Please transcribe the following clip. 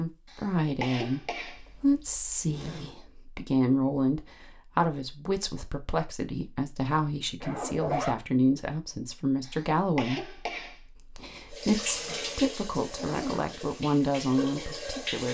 right in. Let's see, began Roland, out of his wits with perplexity as to how he should conceal his afternoon's absence from Mr. Galloway. It's difficult to recollect what one does on one particular